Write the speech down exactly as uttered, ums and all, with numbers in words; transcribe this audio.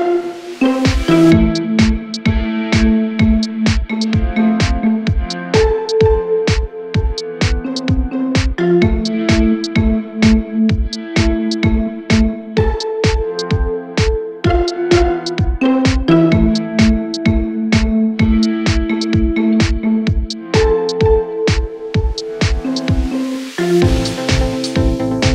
(no speech)